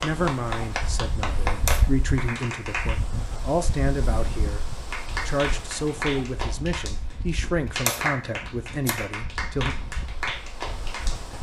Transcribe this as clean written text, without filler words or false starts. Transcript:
"Never mind," said Melville, retreating into the court. "I'll stand about here." Charged so fully with his mission, he shrank from contact with anybody till